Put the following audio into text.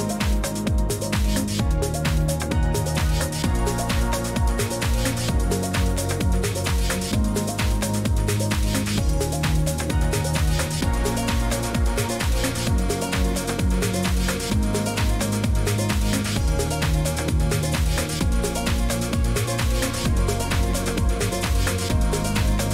(no speech)